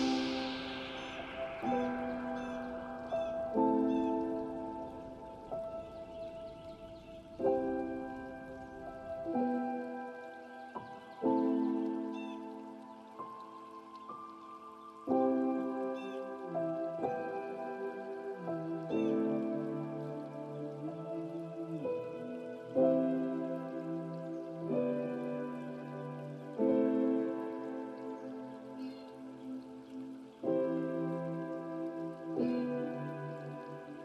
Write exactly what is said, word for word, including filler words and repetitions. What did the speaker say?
(no speech)